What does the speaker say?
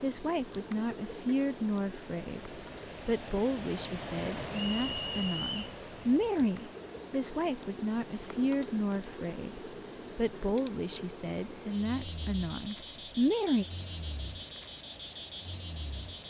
His wife was not afeard nor afraid, but boldly she said, and that anon, Marry! His wife was not afeard nor afraid, but boldly she said, and that anon, Marry!